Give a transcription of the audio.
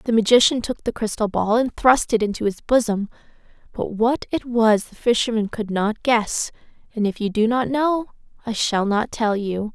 The magician took the crystal ball and thrust it into his bosom, but what it was the fisherman could not guess, and if you do not know, I shall not tell you.